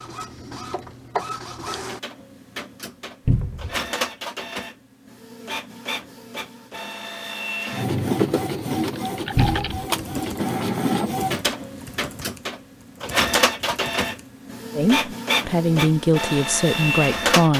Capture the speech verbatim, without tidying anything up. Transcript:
Having been guilty of certain great crimes,